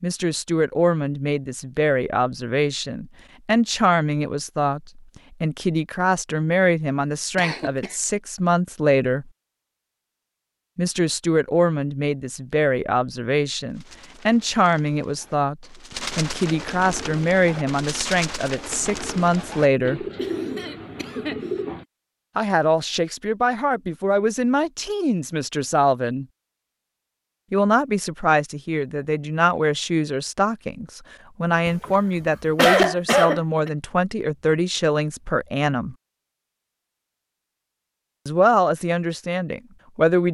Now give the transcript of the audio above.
Mr. Stuart Ormond made this very observation, and charming it was thought, and Kitty Craster married him on the strength of it 6 months later. Mr. Stuart Ormond made this very observation, and charming it was thought, and Kitty Craster married him on the strength of it 6 months later. I had all Shakespeare by heart before I was in my teens, Mr. Salvin. You will not be surprised to hear that they do not wear shoes or stockings when I inform you that their wages are seldom more than 20 or 30 shillings per annum, as well as the understanding whether we